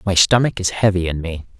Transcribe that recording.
My stomach is heavy in me.